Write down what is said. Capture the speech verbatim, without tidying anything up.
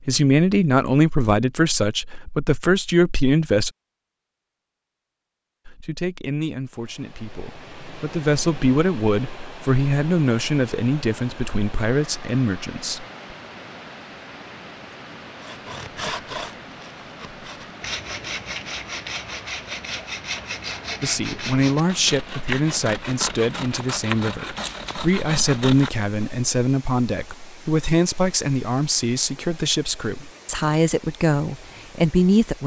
his humanity not only provided for such, but the first European vessel to take in the unfortunate people. Let the vessel be what it would, for he had no notion of any difference between pirates and merchants. The sea, when a large ship appeared in sight and stood into the same river. Three, I said, were in the cabin, and seven upon deck, who with handspikes and the armed seas secured the ship's crew, as high as it would go, and beneath it were